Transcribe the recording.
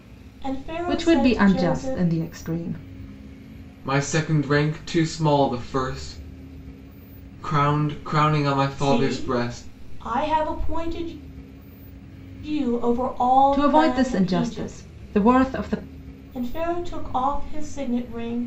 which would be unjust in the extreme. My second rank too small the first, crowning on my father's breast. I have appointed you over all. To avoid this injustice, the worth of the and Pharaoh took off his signet ring